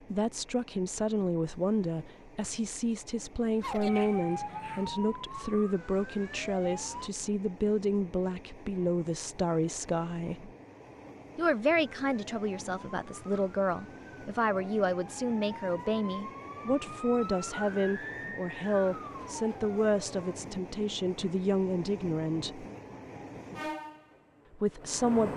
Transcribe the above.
That struck him suddenly with wonder, as he ceased his playing for a moment and looked through the broken trellis to see the building black below the starry sky. You are very kind to trouble yourself about this little girl. If I were you, I would soon make her obey me. What for does heaven, or hell, send the worst of its temptation to the young and ignorant? With somewhat